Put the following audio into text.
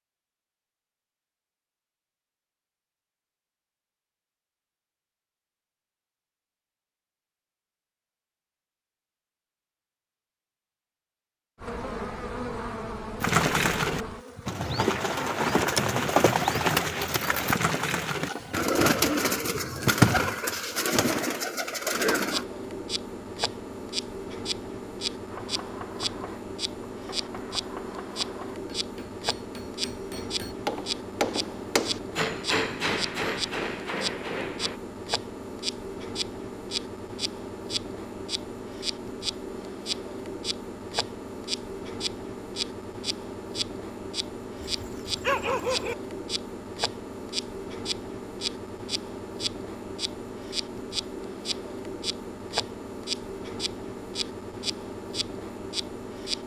(no speech)